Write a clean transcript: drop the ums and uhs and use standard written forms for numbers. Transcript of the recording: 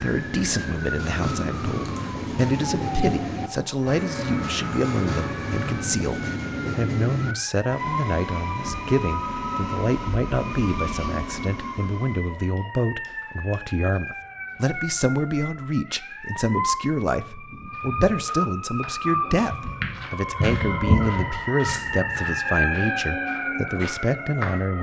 There are decent women in the house, I am told, and it is a pity such a light as you should be among them and concealed." I have known him set out in the night on misgiving that the light might not be, by some accident, in the window of the old boat, and walk to Yarmouth. "Let it be somewhere beyond reach, in some obscure life, or better still, in some obscure death, of its anchor being in the purest depths of his fine nature, that the respect and honour